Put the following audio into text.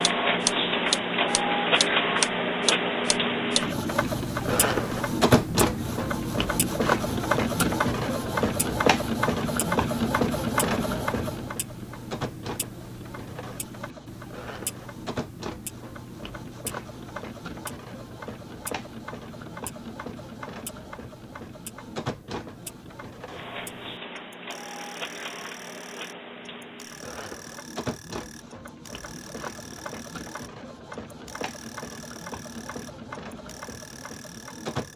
(no speech)